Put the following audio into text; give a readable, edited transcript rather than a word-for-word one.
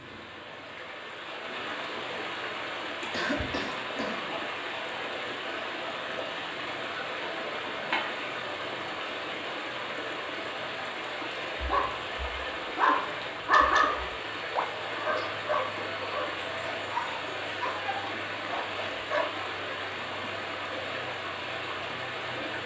(no speech)